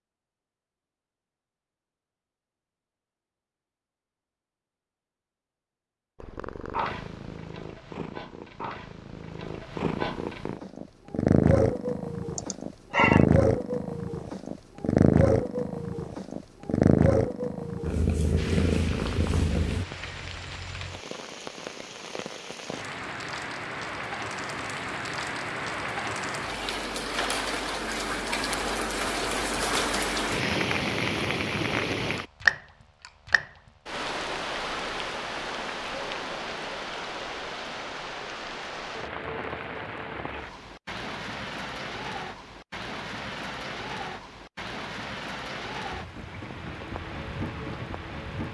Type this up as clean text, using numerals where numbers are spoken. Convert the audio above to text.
(no speech)